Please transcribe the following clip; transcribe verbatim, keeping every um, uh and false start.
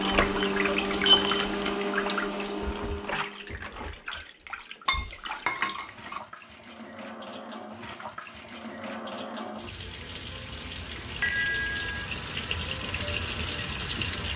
(no speech)